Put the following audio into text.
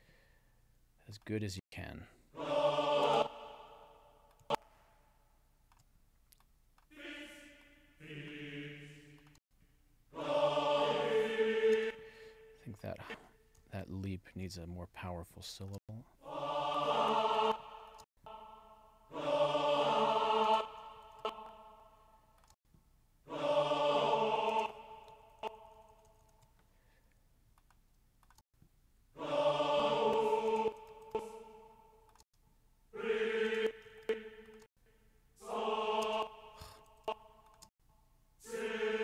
as good as you can. I think that leap needs a more powerful syllable.